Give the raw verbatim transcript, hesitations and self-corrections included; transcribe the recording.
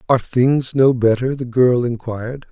Are things no better? The girl inquired.